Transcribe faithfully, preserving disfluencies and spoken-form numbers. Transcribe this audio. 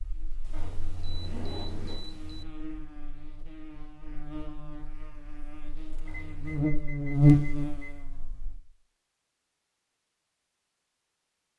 (no speech)